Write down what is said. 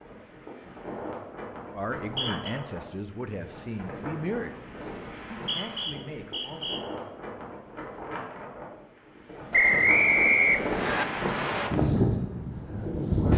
Our ignorant ancestors would have seen to be miracles. We can actually make also.